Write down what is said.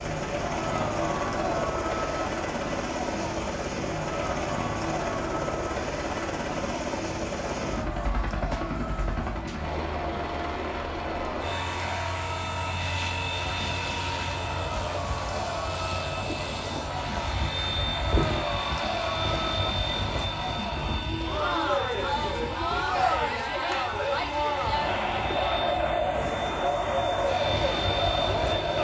(no speech)